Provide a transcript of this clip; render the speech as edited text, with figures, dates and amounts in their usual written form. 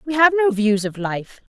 We have no views of life.